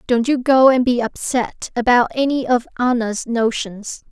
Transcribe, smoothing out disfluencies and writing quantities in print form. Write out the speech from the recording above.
Don't you go and be upset about any of Anna's notions.